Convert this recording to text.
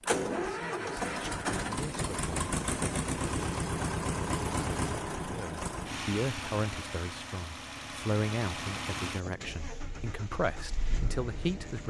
The earth current is very strong, flowing out in every direction, and compressed until the heat has